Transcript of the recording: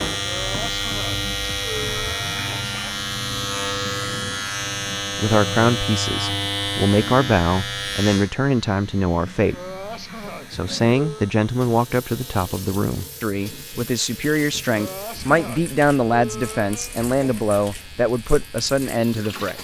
With our crown pieces, we'll make our bow, and then return in time to know our fate. So saying, the gentleman walked up to the top of the room. With his superior strength, might beat down the lad's defense and land a blow that would put a sudden end to the fray.